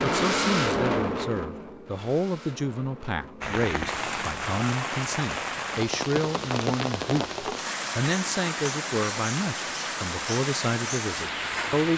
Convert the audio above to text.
But so soon as they were observed, the whole of the juvenile pack raised, by common consent, a shrill and warning whoop, and then sank as it were by magic from before the sight of the visitors.